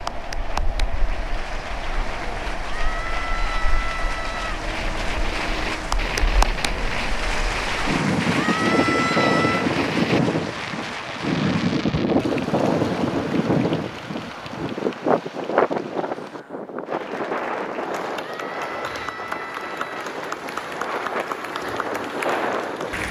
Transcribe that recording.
(no speech)